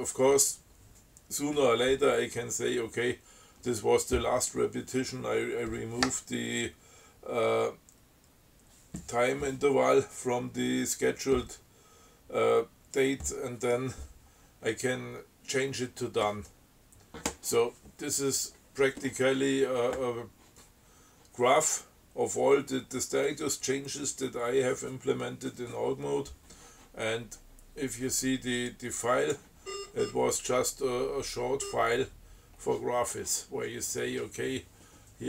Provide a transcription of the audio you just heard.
of course, sooner or later I can say, okay, this was the last repetition. I removed the time interval from the scheduled date, and then I can change it to done. So this is practically a graph of all the status changes that I have implemented in org mode. And if you see the file, it was just a short file for Graphis, where you say, okay,